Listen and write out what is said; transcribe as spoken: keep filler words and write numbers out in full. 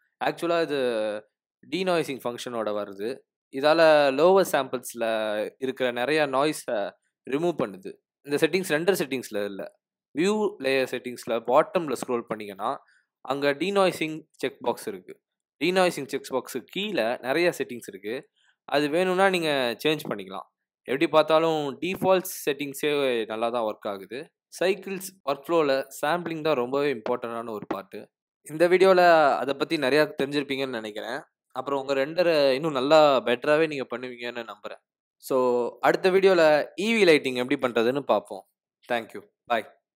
ஆக்சுவலா இது டீநாய்சிங் ஃபங்ஷனோட வருது. இதால லோவர் சாம்பிள்ஸ்ல இருக்கிற நிறைய நாய்ஸை ரிமூவ் பண்ணுது. இந்த செட்டிங்ஸ் ரெண்டர் செட்டிங்ஸ்ல இல்லை, வியூ லேயர் செட்டிங்ஸ்ல பாட்டம்ல ஸ்க்ரோல் பண்ணிங்கன்னா அங்கே டீநாய்சிங் செக் பாக்ஸ் இருக்கு. டீநாய்சிங் செக் பாக்ஸுக்கு கீழே நிறைய செட்டிங்ஸ் இருக்கு. அது வேணும்னா நீங்கள் சேஞ்ச் பண்ணிக்கலாம். எப்படி பார்த்தாலும் டிஃபால்ட் செட்டிங்ஸே நல்லா தான் ஒர்க் ஆகுது. சைக்கிள்ஸ் ஒர்க் ஃப்ளோவில் சாம்பிளிங் தான் ரொம்பவே இம்பார்ட்டண்டான ஒரு பார்ட்டு. இந்த வீடியோவில் அதை பற்றி நிறையா தெரிஞ்சிருப்பீங்கன்னு நினைக்கிறேன். அப்புறம் உங்கள் ரெண்டரை இன்னும் நல்லா பெட்டராகவே நீங்கள் பண்ணுவீங்கன்னு நம்புகிறேன். ஸோ அடுத்த வீடியோவில் ஈவி லைட்டிங் எப்படி பண்ணுறதுன்னு பார்ப்போம். தேங்க்யூ, பாய்.